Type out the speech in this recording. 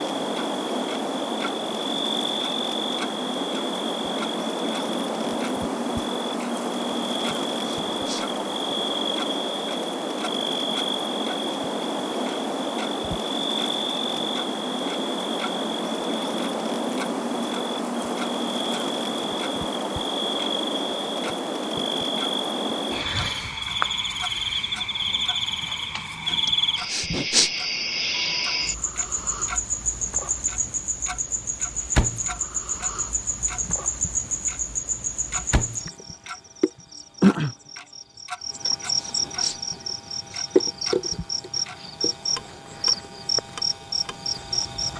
(no speech)